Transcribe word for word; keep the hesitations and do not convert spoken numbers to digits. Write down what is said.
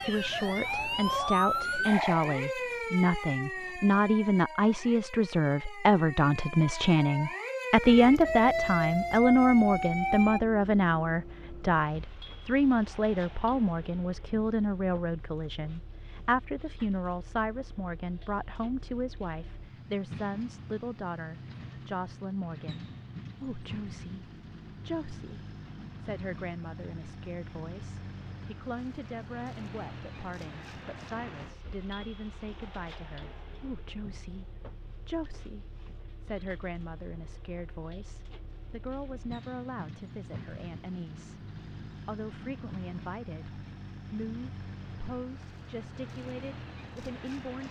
He was short and stout and jolly. Nothing, not even the iciest reserve, ever daunted Miss Channing. At the end of that time, Eleanor Morgan, the mother of an hour, died. Three months later, Paul Morgan was killed in a railroad collision. After the funeral, Cyrus Morgan brought home to his wife their son's little daughter, Jocelyn Morgan. "Oh, Josie, Josie," said her grandmother in a scared voice. He clung to Deborah and wept at parting, but Cyrus did not even say goodbye to her. "Oh, Josie, Josie," said her grandmother in a scared voice. The girl was never allowed to visit her Aunt Annice. Although frequently invited, moved, posed, gesticulated with an inborn